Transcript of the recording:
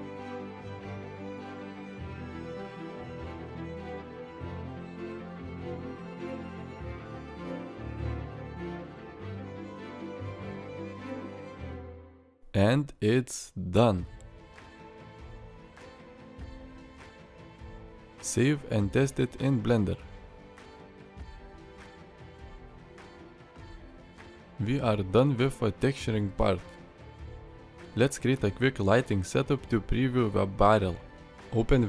And it's done. Save and test it in Blender. We are done with the texturing part. Let's create a quick lighting setup to preview the barrel. Open